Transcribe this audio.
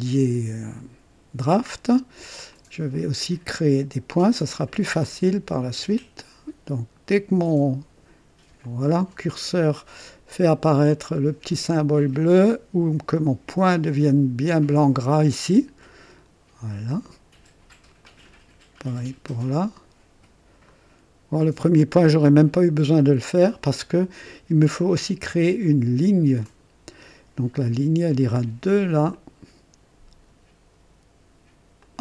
draft. Je vais aussi créer des points, ça sera plus facile par la suite. Donc dès que mon curseur fait apparaître le petit symbole bleu ou que mon point devienne bien blanc gras ici, voilà, pareil pour là. Bon, le premier point, j'aurais même pas eu besoin de le faire parce que il me faut aussi créer une ligne. Donc la ligne, elle ira de là